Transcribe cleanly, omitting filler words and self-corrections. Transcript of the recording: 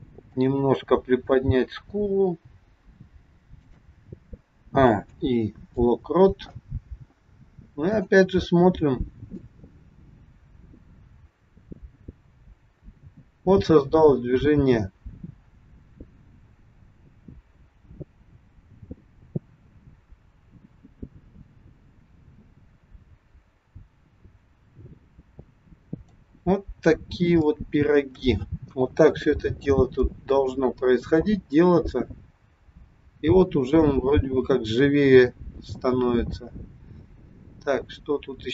немножко приподнять скулу. И локрот. Ну и опять же смотрим. Вот создалось движение. Вот такие вот пироги. Вот так все это дело тут должно происходить, делаться. И вот уже он вроде бы как живее становится. Так, что тут еще?